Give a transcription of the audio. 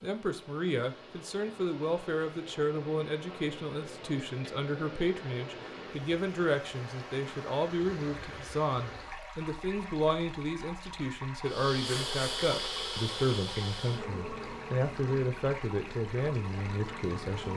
Empress Maria, concerned for the welfare of the charitable and educational institutions under her patronage, had given directions that they should all be removed to Kazan, and the things belonging to these institutions had already been packed up. Disturbance in the country, and after they had effected it to abandon me, in which case I shall